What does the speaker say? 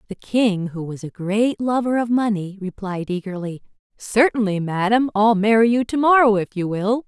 The king, who was a great lover of money, replied eagerly, "Certainly, madam, I'll marry you tomorrow if you will."